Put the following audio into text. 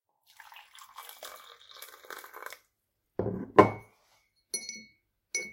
(no speech)